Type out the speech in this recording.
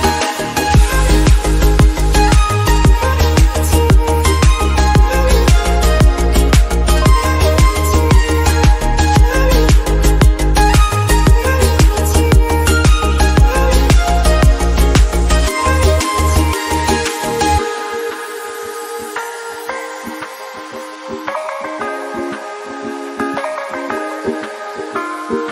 (no speech)